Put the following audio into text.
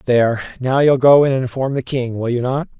There, now you'll go in and inform the king, will you not?